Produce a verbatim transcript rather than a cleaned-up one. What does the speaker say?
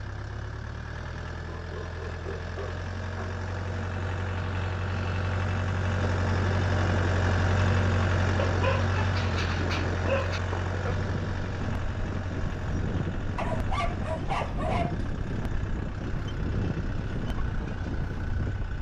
(no speech)